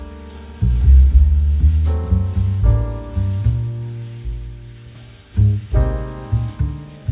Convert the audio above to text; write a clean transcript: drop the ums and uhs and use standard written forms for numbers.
(no speech)